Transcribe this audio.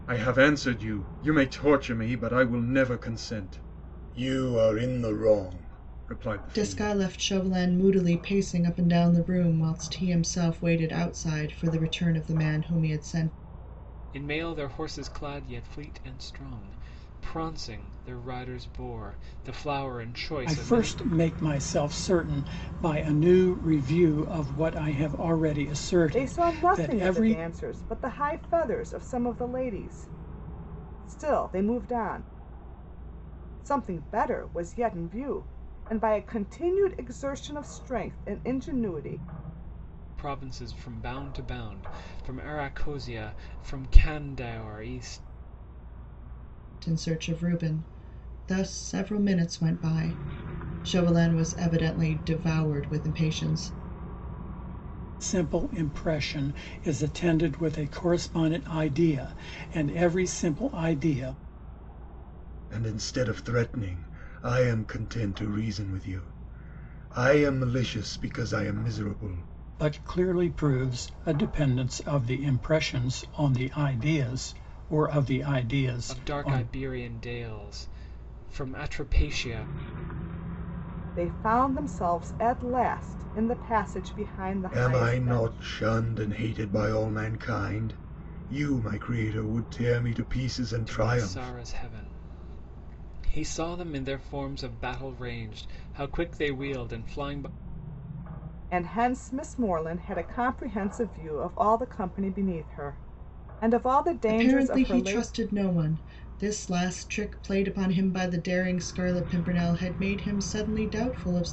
I have answered you. You may torture me, but I will never consent. You are in the wrong, replied the Deskai left Chauvelin moodily pacing up and down the room whilst he himself waited outside for the return of the man whom he had sent. In mail their horses clad yet fleet and strong, prancing their riders bore the flower and choice. I first make myself certain by a new review of what I have already asserted. They saw nothing of the dancers but the high feathers of some of the ladies. Still, they moved on. Something better was yet in view, and by a continued exertion of strength and ingenuity, provinces from bound to bound, from Arachosia, from Kandahar east, in search of Reuben. Thus several minutes went by. Chauvelin was evidently devoured with impatience. Simple impression is attended with a correspondent idea, and every simple idea. And instead of threatening, I am content to reason with you. I am malicious because I am miserable. But clearly proves a dependence of the impressions on the ideas, or of the ideas of dark Iberian dales, from Atropatia. They found themselves at last in the passage behind the highest bench. Am I not shunned and hated by all mankind? You, my creator, would tear me to pieces and triumph. Sara's heaven. He saw them in their forms of battle ranged, how quick they wheeled and flying by. And hence Miss Morland had a comprehensive view of all the company beneath her, and of all the dangers of her. Apparently he trusted no one. This last trick played upon him by the daring Scarlet Pimpernel had made him suddenly doubtful of